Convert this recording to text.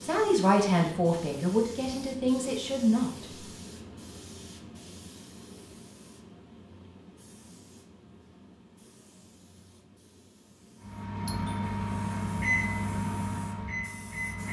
Sally's right-hand forefinger would get into things it should not.